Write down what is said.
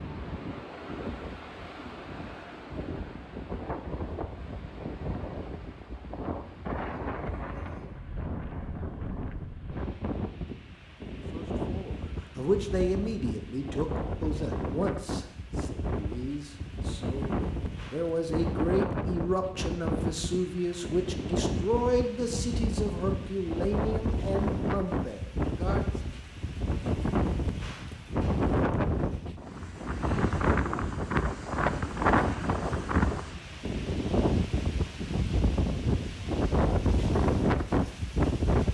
Of which they immediately took both at once. So there was a great eruption of Vesuvius which destroyed the cities of Herculaneum and Pompeii.